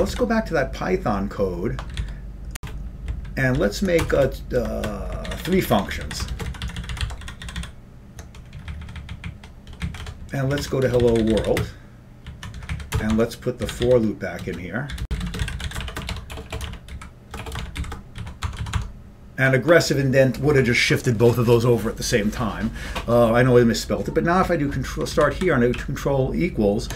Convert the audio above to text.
Let's go back to that Python code and let's make 3 functions. And let's go to hello world. And let's put the for loop back in here. And aggressive indent would have just shifted both of those over at the same time. I know I misspelled it, but now if I do start here and I do control equals,